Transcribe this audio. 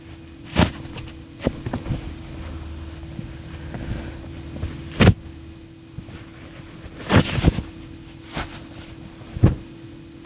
(no speech)